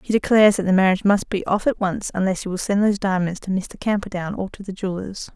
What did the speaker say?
He declares that the marriage must be off at once unless you will send those diamonds to Mr. Camperdown or to the jewellers.